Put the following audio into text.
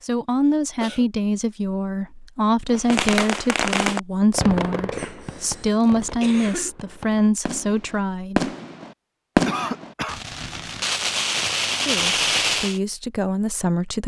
So on those happy days of yore, oft as I dare to thrill once more, still must I miss the friends so tried. They used to go in the summer to the